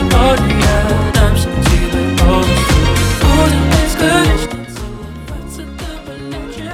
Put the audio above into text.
(no speech)